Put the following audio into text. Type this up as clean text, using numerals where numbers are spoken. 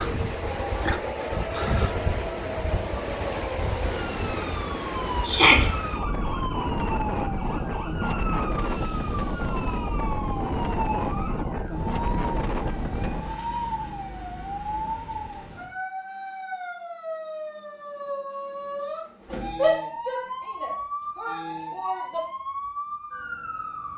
Shit! Mr. Penis, turn toward the